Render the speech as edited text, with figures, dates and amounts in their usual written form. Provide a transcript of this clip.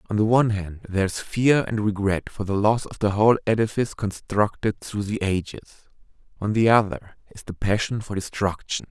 On the one hand, there's fear and regret for the loss of the whole edifice constructed through the ages. On the other is the passion for destruction,